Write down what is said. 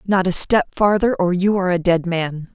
Not a step farther or you are a dead man.